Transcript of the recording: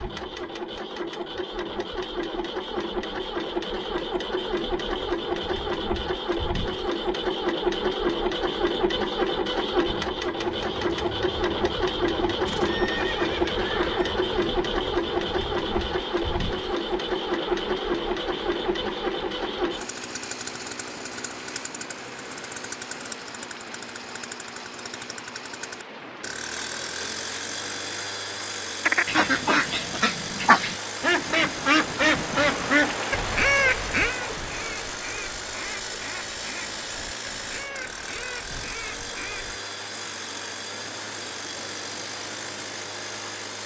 (no speech)